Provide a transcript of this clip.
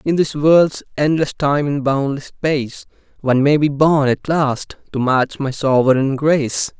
In this world's endless time and boundless space, one may be born at last to match my sovereign grace.